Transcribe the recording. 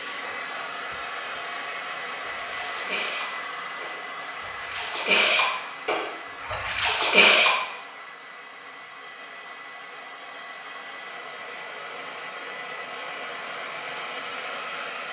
(no speech)